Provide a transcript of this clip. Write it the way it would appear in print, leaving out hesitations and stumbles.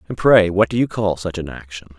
and pray, what do you call such an action?